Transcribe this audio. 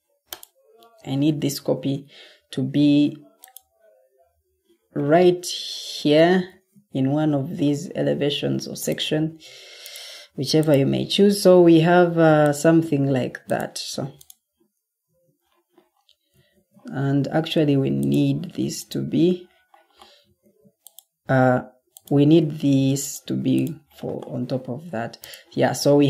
I need this copy to be right here in one of these elevations or section, whichever you may choose. So we have something like that. So, and actually we need this to be for on top of that. Yeah, so we